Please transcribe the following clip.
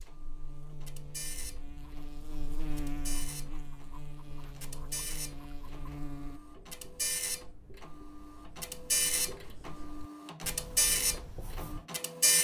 (no speech)